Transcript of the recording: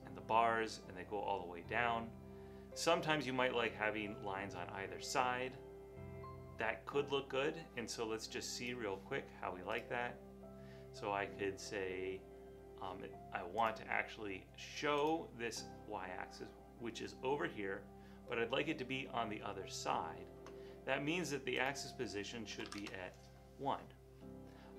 and the bars, and they go all the way down. Sometimes you might like having lines on either side. That could look good, and so let's just see real quick how we like that. So I could say I want to actually show this y-axis, which is over here, but I'd like it to be on the other side. That means that the axis position should be at 1.